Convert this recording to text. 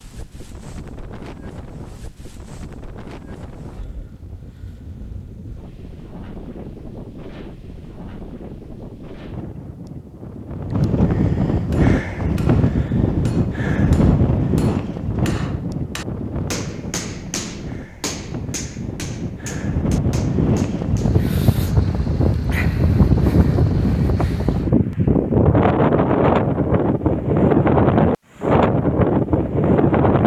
(no speech)